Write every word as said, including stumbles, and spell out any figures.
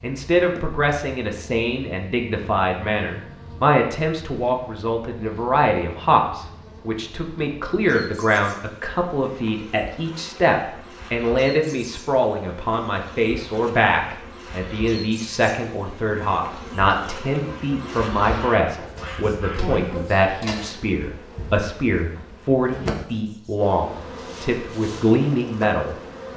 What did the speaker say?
Instead of progressing in a sane and dignified manner, my attempts to walk resulted in a variety of hops, which took me clear of the ground a couple of feet at each step and landed me sprawling upon my face or back at the end of each second or third hop. Not ten feet from my breast was the point of that huge spear, a spear forty feet long, tipped with gleaming metal.